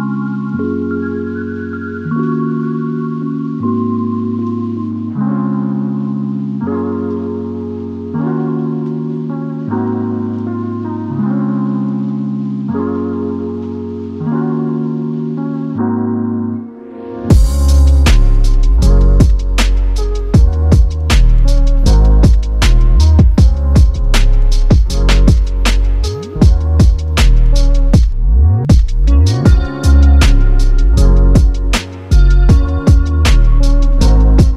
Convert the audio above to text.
(no speech)